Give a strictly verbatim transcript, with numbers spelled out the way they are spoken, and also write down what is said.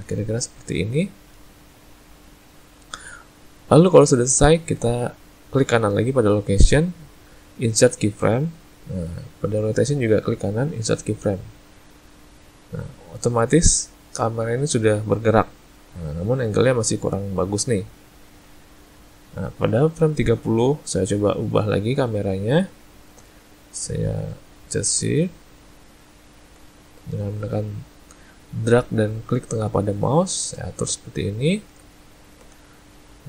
kira-kira seperti ini. Lalu kalau sudah selesai, kita klik kanan lagi pada location, insert keyframe. Nah, pada rotation juga klik kanan, insert keyframe. Nah, otomatis kamera ini sudah bergerak. Nah, namun angle-nya masih kurang bagus nih. Nah, pada frame tiga puluh, saya coba ubah lagi kameranya. Saya adjust shift dengan menekan drag dan klik tengah pada mouse. Saya atur seperti ini.